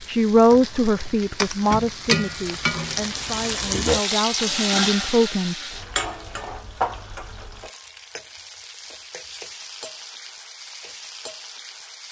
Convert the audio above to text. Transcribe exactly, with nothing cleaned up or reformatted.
She rose to her feet with modest dignity and silently held out her hand in token.